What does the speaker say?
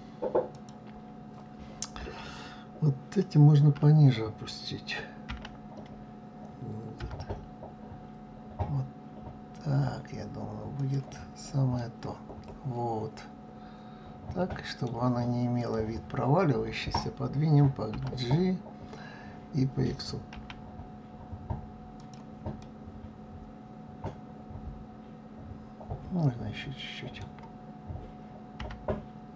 Вот эти можно пониже опустить. Вот так, я думаю, будет самое то. Вот. Так, чтобы она не имела вид проваливающийся, подвинем по G и по X. Можно еще чуть-чуть.